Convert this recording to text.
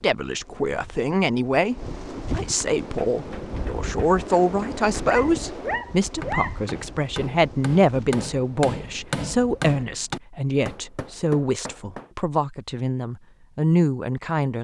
devilish queer thing, anyway. I say, Paul, you're sure it's all right, I suppose? Mr. Parker's expression had never been so boyish, so earnest, and yet so wistful, provocative in them, a new and kinder